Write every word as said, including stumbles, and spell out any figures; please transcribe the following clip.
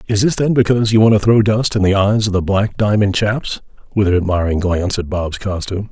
Is this then because you want to throw dust in the eyes of the Black Diamond chaps? With an admiring glance at Bob's costume.